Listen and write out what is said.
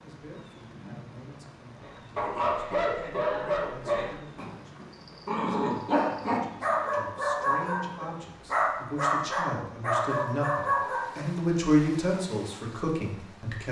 Which the child understood nothing, and which were utensils for cooking and